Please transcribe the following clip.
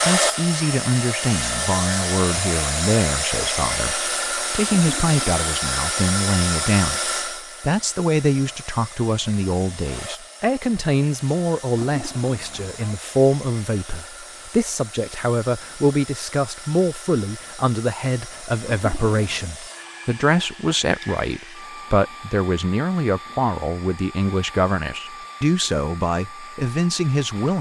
That's easy to understand, barring a word here and there, says Father, taking his pipe out of his mouth and laying it down. That's the way they used to talk to us in the old days. Air contains more or less moisture in the form of vapour. This subject, however, will be discussed more fully under the head of evaporation. The dress was set right, but there was nearly a quarrel with the English governess. Do so by evincing his willingness